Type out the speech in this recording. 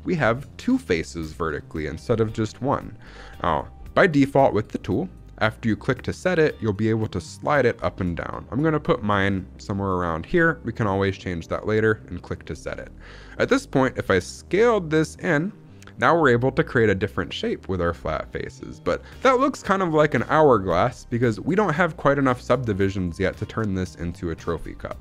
we have 2 faces vertically instead of just 1. Now, by default with the tool, after you click to set it, you'll be able to slide it up and down. I'm going to put mine somewhere around here. We can always change that later and click to set it. At this point, if I scaled this in, now we're able to create a different shape with our flat faces, but that looks kind of like an hourglass because we don't have quite enough subdivisions yet to turn this into a trophy cup.